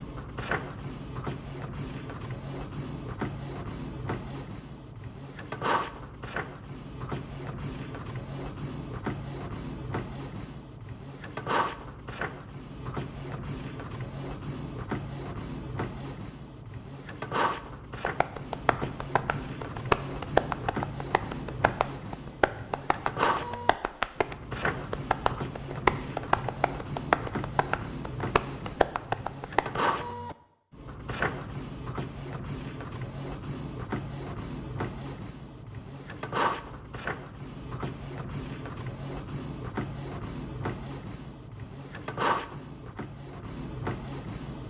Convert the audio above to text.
(no speech)